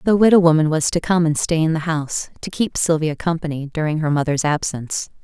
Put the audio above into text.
The widow woman was to come and stay in the house to keep Sylvia company during her mother's absence.